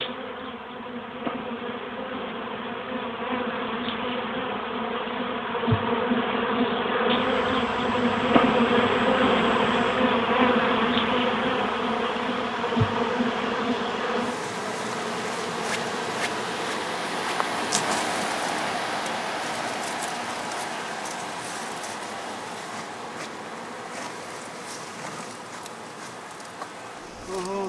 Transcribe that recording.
(no speech)